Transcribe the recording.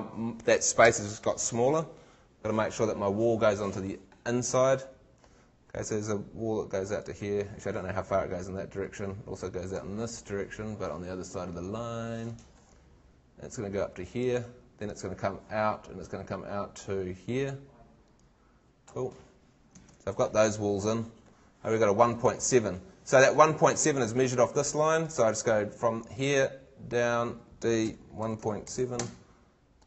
that space has just got smaller. I've got to make sure that my wall goes onto the inside. Okay, so there's a wall that goes out to here. Actually, I don't know how far it goes in that direction. It also goes out in this direction, but on the other side of the line. And it's going to go up to here. Then it's going to come out, and it's going to come out to here. Cool. So I've got those walls in. We've got a 1.7. So that 1.7 is measured off this line. So I just go from here down D 1.7.